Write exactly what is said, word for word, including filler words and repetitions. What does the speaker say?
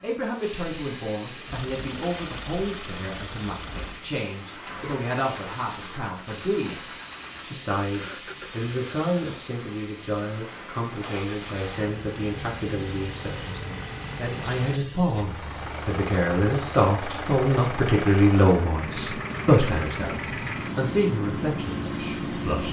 Abraham returned to his home, and he had been over the whole fair and could not take change, though he had offered half a crown for doing it. Besides, it was a sign of sympathy with Giles, complicated by a sense of the intractability of circumstances. Then I had it fall, said the girl in a soft, though not particularly low voice. Blush by herself, and seeing her reflection blush, blush